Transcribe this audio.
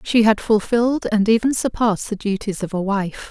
She had fulfilled and even surpassed the duties of a wife.